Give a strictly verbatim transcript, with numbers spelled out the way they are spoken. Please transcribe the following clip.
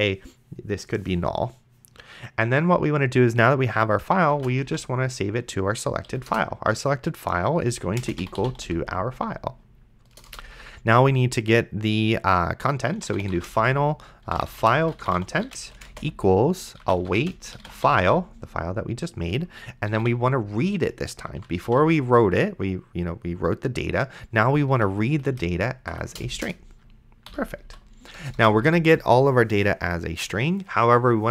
hey, this could be null. And then what we want to do is now that we have our file, we just want to save it to our selected file. Our selected file is going to equal to our file. Now we need to get the uh, content, so we can do final uh, file content equals await file, the file that we just made, and then we want to read it this time. Before we wrote it, we you know we wrote the data. Now we want to read the data as a string. Perfect. Now we're going to get all of our data as a string. However, we want